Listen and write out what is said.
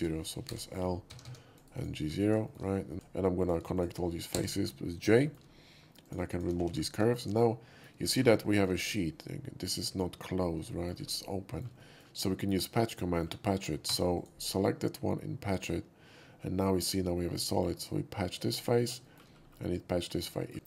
0, so press L and G0, right? And I'm gonna connect all these faces with J, and I can remove these curves. Now you see that we have a sheet. This is not closed, right? It's open. So we can use patch command to patch it. So select that one and patch it. And now we see now we have a solid. So we patch this face and it patched this face.